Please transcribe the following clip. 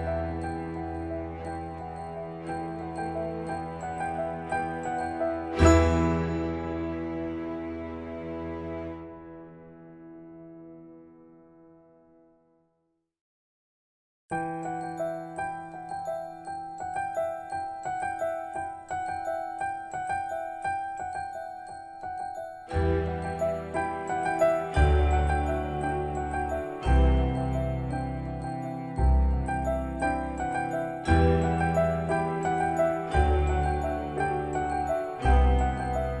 (no speech)